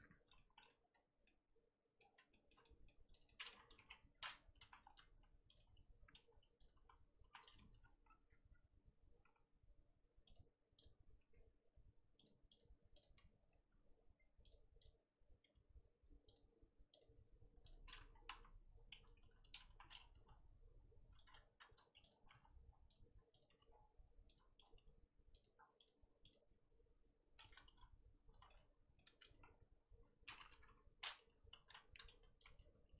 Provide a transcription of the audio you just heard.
(no speech)